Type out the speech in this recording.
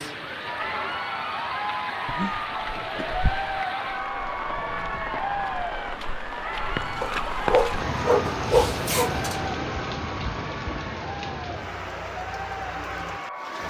(no speech)